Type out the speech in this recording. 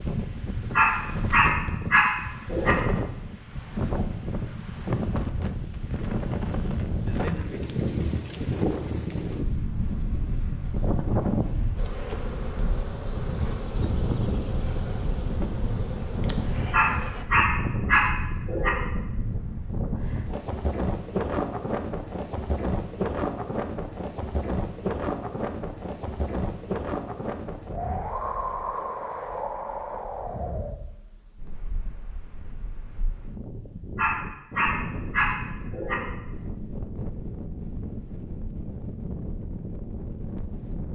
A little bit.